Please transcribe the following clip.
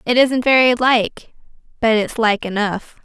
It isn't very like, but it's like enough.